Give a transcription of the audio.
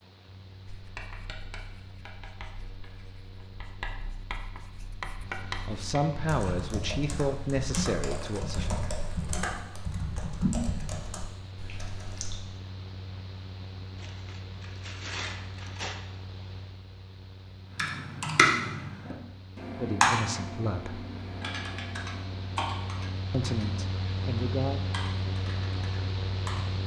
of some powers which he thought necessary to what's-a-face. Bloody innocent blood. Sentiment in regard